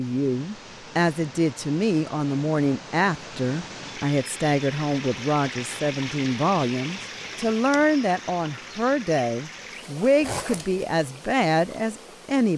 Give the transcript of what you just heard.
you, as it did to me on the morning after I had staggered home with Roger's 17 volumes, to learn that on her day, wigs could be as bad as any